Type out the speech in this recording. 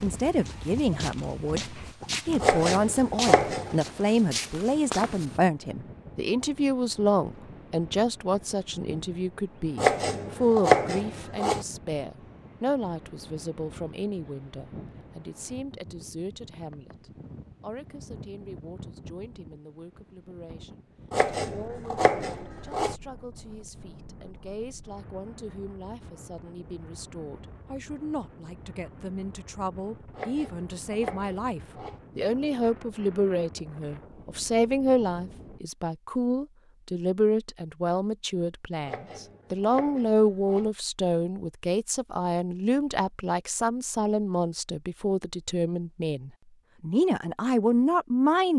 Instead of giving her more wood, he had poured on some oil, and the flame had blazed up and burnt him. The interview was long, and just what such an interview could be, full of grief and despair. No light was visible from any window, and it seemed a deserted hamlet. Oricus of Tenbury Waters joined him in the work of liberation. John struggled to his feet and gazed like one to whom life has suddenly been restored. I should not like to get them into trouble, even to save my life. The only hope of liberating her, of saving her life, is by cool, deliberate and well-matured plans. The long, low wall of stone with gates of iron loomed up like some sullen monster before the determined men. Nina and I will not mind